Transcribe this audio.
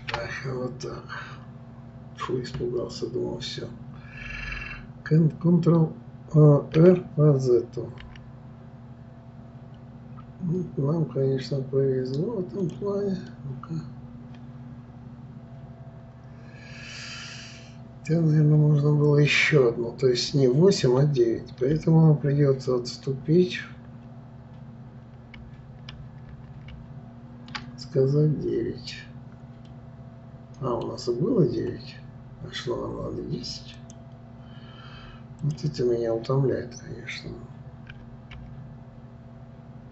Вот так. Фу, испугался, думал, все. Ctrl-R по Z. Нам, конечно, повезло в этом плане. Ну-ка. Хотя, наверное, можно было еще одну. То есть не 8, а 9. Поэтому нам придется отступить. Сказать 9. А, у нас и было 9. А что нам надо? 10? Вот это меня утомляет, конечно.